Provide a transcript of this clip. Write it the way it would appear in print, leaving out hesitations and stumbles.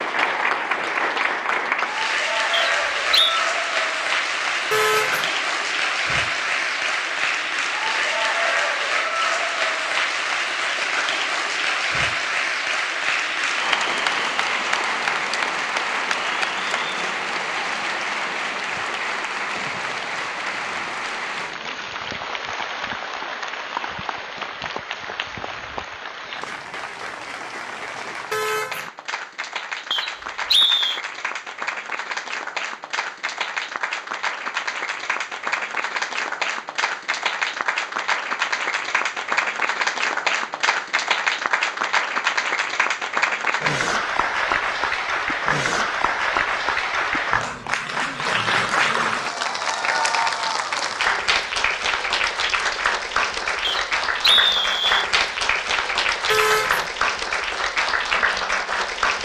(no speech)